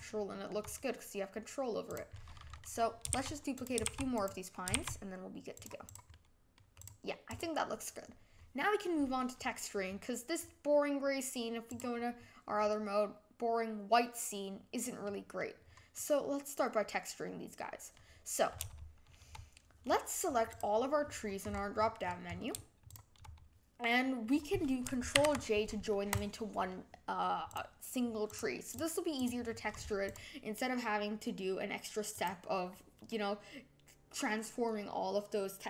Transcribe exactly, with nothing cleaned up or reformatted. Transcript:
natural and it looks good because you have control over it. So let's just duplicate a few more of these pines and then we'll be good to go. Yeah, I think that looks good. Now we can move on to texturing because this boring gray scene, if we go into our other mode, boring white scene isn't really great. So let's start by texturing these guys. So let's select all of our trees in our drop down menu. And we can do control J to join them into one uh, single tree. So this will be easier to texture it instead of having to do an extra step of, you know, transforming all of those te